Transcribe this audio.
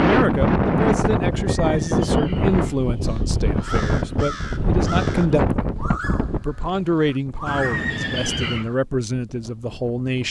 America, the president exercises a certain influence on state affairs, but he does not conduct them. Preponderating power is vested in the representatives of the whole nation.